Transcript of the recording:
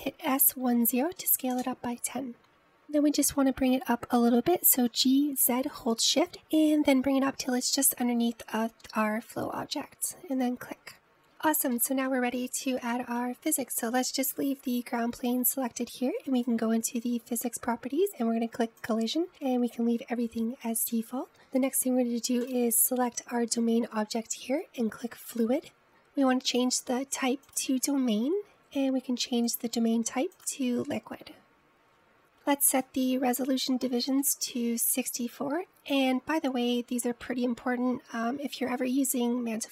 hit S10 to scale it up by 10. Then we just want to bring it up a little bit, so GZ, hold shift, and then bring it up till it's just underneath our flow object, and then click. Awesome, so now we're ready to add our physics. So let's just leave the ground plane selected here, and we can go into the physics properties, and we're going to click collision, and we can leave everything as default. The next thing we're going to do is select our domain object here and click fluid. We want to change the type to domain, and we can change the domain type to liquid. Let's set the resolution divisions to 64, and by the way, these are pretty important if you're ever using Manta